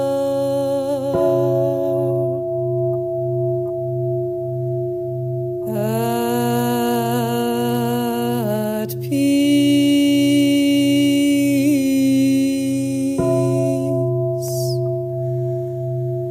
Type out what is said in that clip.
(no speech)